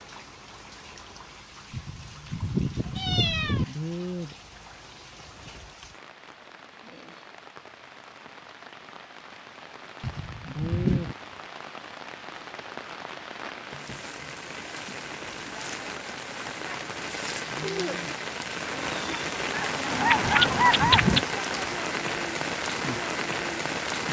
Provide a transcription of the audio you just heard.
Dude. Dude.